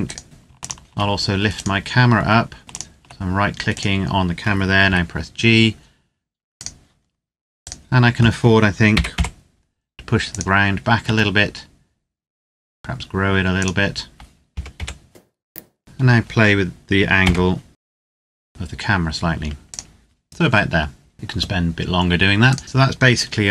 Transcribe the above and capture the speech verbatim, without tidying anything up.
I'll also lift my camera up. So I'm right clicking on the camera there, now press G. And I can afford, I think, to push the ground back a little bit, perhaps grow it a little bit. And now play with the angle of the camera slightly. So about there. You can spend a bit longer doing that. So that's basically